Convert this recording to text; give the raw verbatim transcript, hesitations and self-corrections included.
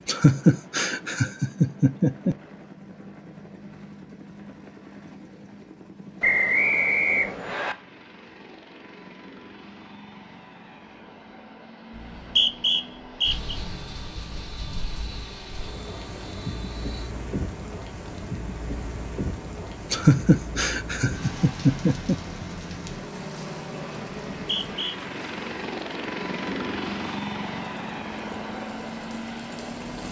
(no speech)